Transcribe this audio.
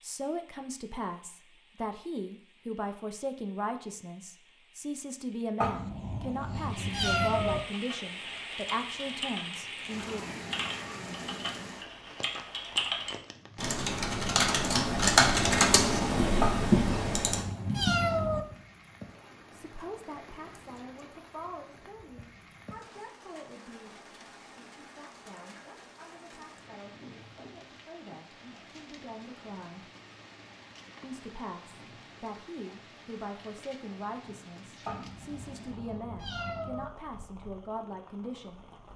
So it comes to pass, that he, who by forsaking righteousness ceases to be a man, cannot pass into a godlike condition, but actually turns into a... Suppose that pathfire were to fall and kill you. How dreadful it would be! If you sat down just under the pathfire and let the play there, and began to cry. It comes to pass that he, who by forsaking righteousness ceases to be a man, cannot pass into a godlike condition,